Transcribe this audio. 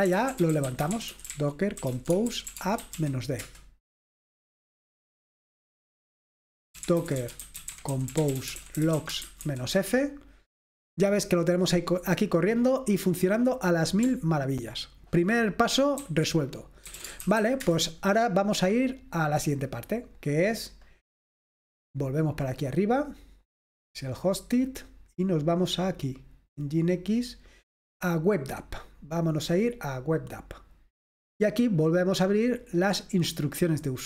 Ya lo levantamos. Docker compose app -d. Docker compose logs -f. Ya ves que lo tenemos aquí corriendo y funcionando a las 1000 maravillas. Primer paso resuelto. Vale, pues ahora vamos a ir a la siguiente parte, que es, volvemos para aquí arriba, es el hosted, y nos vamos aquí, en Nginx, a WebDAV. Vámonos a ir a WebDAV. Y aquí volvemos a abrir las instrucciones de uso.